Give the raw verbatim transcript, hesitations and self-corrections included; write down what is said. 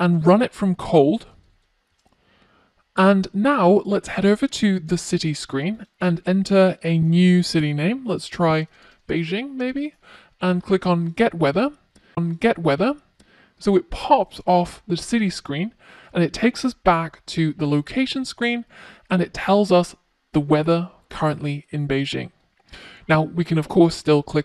and run it from cold. And now let's head over to the city screen and enter a new city name. Let's try Beijing maybe, and click on Get Weather. On Get Weather. So it pops off the city screen and it takes us back to the location screen and it tells us the weather currently in Beijing. Now we can of course still click